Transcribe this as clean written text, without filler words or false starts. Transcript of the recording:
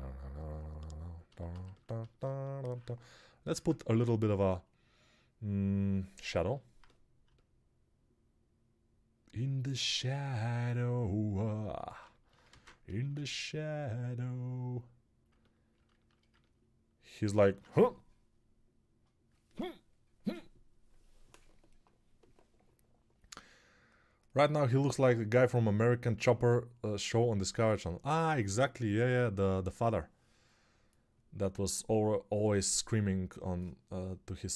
Let's put a little bit of a shadow. In the shadow. In the shadow. He's like, huh? Right now he looks like the guy from American Chopper show on Discovery Channel. Ah, exactly. Yeah, the father that was always screaming on to his